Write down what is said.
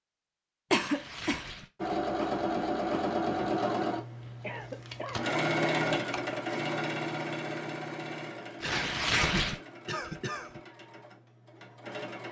(no speech)